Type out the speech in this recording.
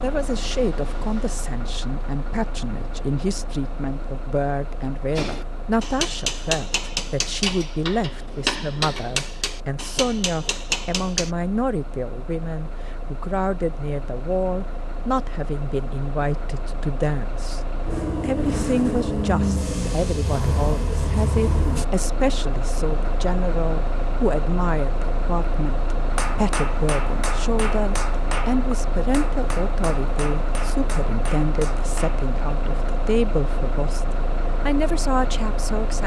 There was a shade of condescension and patronage in his treatment of Berg and Vera. Natasha felt that she would be left with her mother and Sonia among a minority of women who crowded near the wall, not having been invited to dance. Everything was just, everyone always has it, especially so the general, who admired the apartment, patted Berg on the shoulder, and with parental authority superintended the setting out of the table for Boston. I never saw a chap so excited.